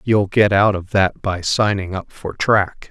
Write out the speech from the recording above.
You'll get out of that by signing up for track.